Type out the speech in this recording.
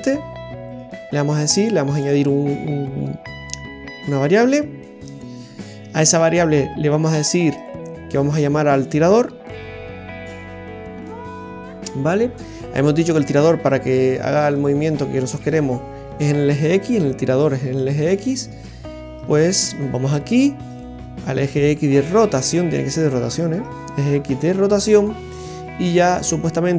le vamos a decir, le vamos a añadir una variable. A esa variable le vamos a decir que vamos a llamar al tirador. ¿Vale? Hemos dicho que el tirador, para que haga el movimiento que nosotros queremos, es en el eje X, en el tirador es en el eje X. Pues vamos aquí al eje X de rotación, tiene que ser de rotación, eje X de rotación, y ya supuestamente